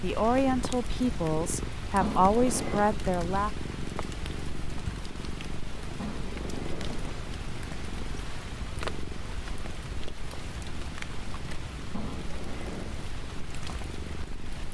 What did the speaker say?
The Oriental peoples have always spread their lack